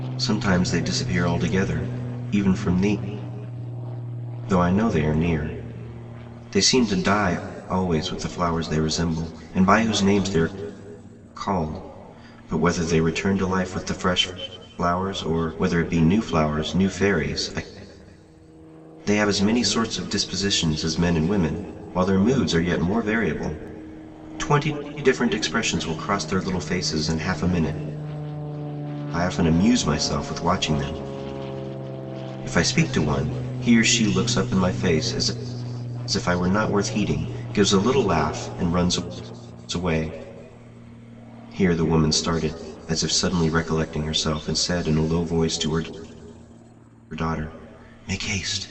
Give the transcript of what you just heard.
Sometimes they disappear altogether, even from thee, though I know they are near. They seem to die always with the flowers they resemble, and by whose names they are called. But whether they return to life with the fresh flowers, or whether it be new flowers, new fairies, they have as many sorts of dispositions as men and women, while their moods are yet more variable. 20 different expressions will cross their little faces in half a minute. I often amuse myself with watching them. If I speak to one, he or she looks up in my face as if I were not worth heeding, gives a little laugh, and runs away. Here the woman started, as if suddenly recollecting herself, and said in a low voice to her daughter, "Make haste,